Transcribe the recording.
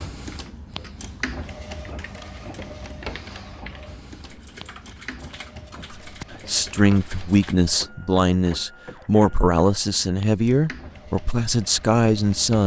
Strength, weakness, blindness, more paralysis and heavier, or placid skies and sun?